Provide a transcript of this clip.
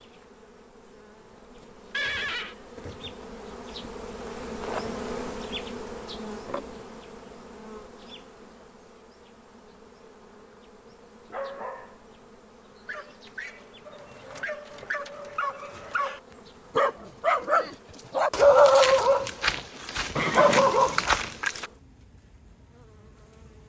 (no speech)